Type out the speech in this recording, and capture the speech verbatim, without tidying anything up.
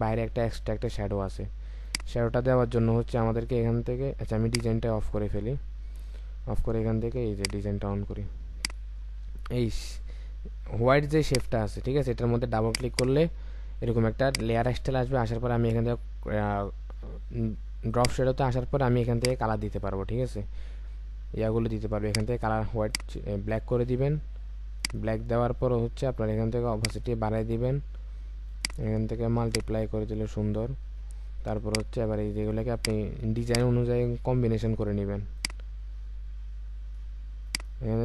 বাইরে একটা এক্সট্রা একটা শ্যাডো আছে। শ্যাডোটা দেওয়ার জন্য হচ্ছে আমাদেরকে এখান থেকে, আচ্ছা আমি ডিজাইনটা অফ করে ফেলি, অফ করে এখান থেকে এই যে ডিজাইনটা অন করি, এই হোয়াইট যে শেপটা আছে ঠিক আছে, এটার মধ্যে ডাবল ক্লিক করলে এরকম একটা লেয়ার স্টাইল আসবে। আসার পরে আমি এখান থেকে ড্রপ শ্যাডোতে আসার পরে আমি এখান থেকে কালার দিতে পারবো, ঠিক আছে, ইয়াগুলো দিতে পারবো। এখান থেকে কালার হোয়াইট ব্ল্যাক করে দিবেন, ব্ল্যাক দেওয়ার পর হচ্ছে আপনার এখান থেকে অপাসিটি বাড়াই দিবেন, এখান থেকে মাল্টিপ্লাই করে দিলে সুন্দর। তারপর হচ্ছে এবার এই যেগুলোকে আপনি ডিজাইন অনুযায়ী কম্বিনেশন করে নেবেন।